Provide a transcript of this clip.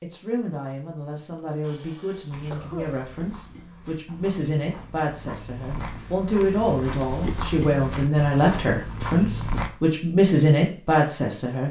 It's ruined I am unless somebody will be good to me and give me a reference, which Mrs. Innitt, bad sex to her, won't do at all, she wailed, and then I left her. Reference, which Mrs. Innitt, bad sex to her,